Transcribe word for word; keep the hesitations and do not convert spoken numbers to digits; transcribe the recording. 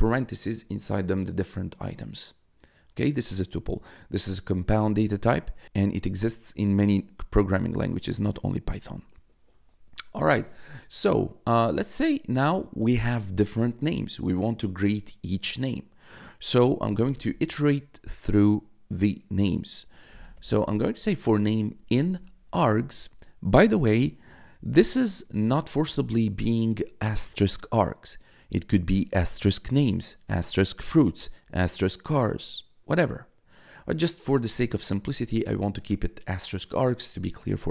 parentheses inside them the different items. Okay, this is a tuple. This is a compound data type, and it exists in many programming languages, not only Python. All right, so uh, let's say now we have different names. We want to greet each name. So I'm going to iterate through the names. So I'm going to say for name in args. By the way, this is not forcibly being asterisk args. It could be asterisk names, asterisk fruits, asterisk cars, whatever. But just for the sake of simplicity, I want to keep it asterisk args to be clear for